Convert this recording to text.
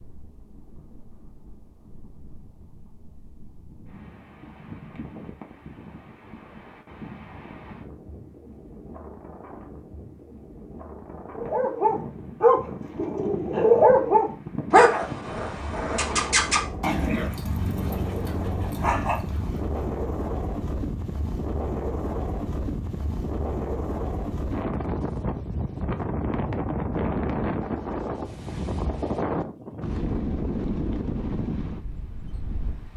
(no speech)